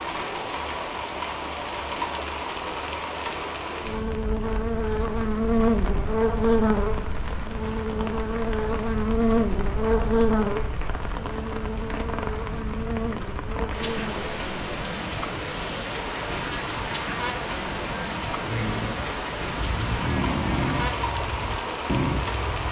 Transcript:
(no speech)